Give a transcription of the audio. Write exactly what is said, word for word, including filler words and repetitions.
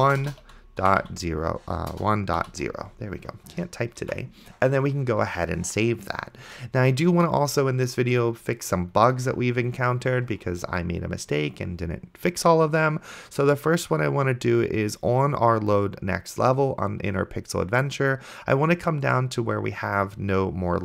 one dot zero, uh, one dot zero. There we go. Can't type today. And then we can go ahead and save that. Now I do want to also in this video fix some bugs that we've encountered because I made a mistake and didn't fix all of them. So the first one I want to do is on our load next level on in our Pixel Adventure. I want to come down to where we have no more